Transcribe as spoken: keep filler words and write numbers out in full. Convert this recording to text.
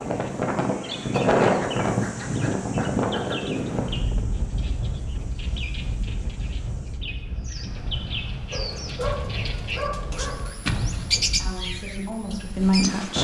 Almost within my touch.